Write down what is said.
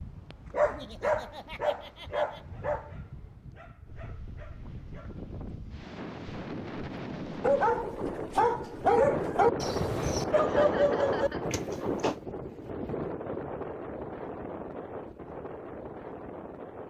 (no speech)